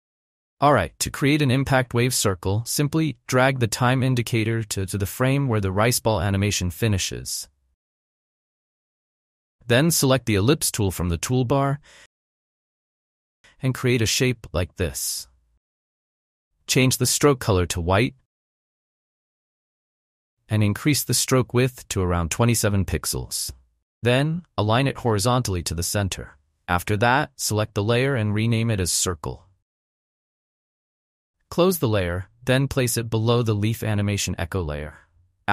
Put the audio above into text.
Alright, to create an impact wave circle, simply drag the time indicator to the frame where the rice ball animation finishes. Then select the ellipse tool from the toolbar and create a shape like this. Change the stroke color to white and increase the stroke width to around 27 pixels. Then, align it horizontally to the center. After that, select the layer and rename it as Circle. Close the layer, then place it below the leaf animation echo layer.